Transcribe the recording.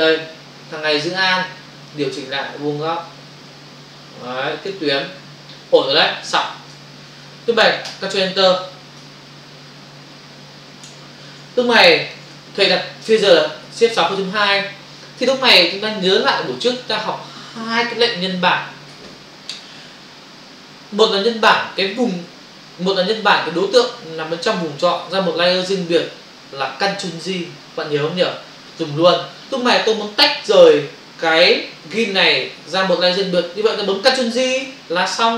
Đây, thằng này giữ an, điều chỉnh lại vuông góc. Đấy, tiếp tuyến. Ổn rồi đấy, xong. Thứ 7, các cho enter. Lúc này thầy đặt phasor xếp 6.2. Thì lúc này chúng ta nhớ lại buổi trước ta học hai cái lệnh nhân bản. Một là nhân bản cái vùng, một là nhân bản cái đối tượng nằm bên trong vùng chọn ra một layer riêng biệt là Ctrl G. Bạn nhớ không nhỉ? Dùng luôn. Lúc này tôi muốn tách rời cái gin này ra một layer riêng biệt, như vậy ta bấm Ctrl G là xong.